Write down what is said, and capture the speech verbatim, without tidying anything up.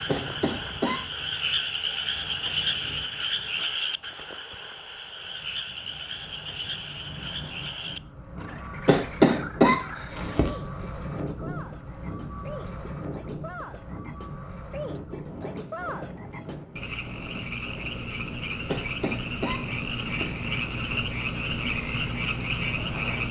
(no speech)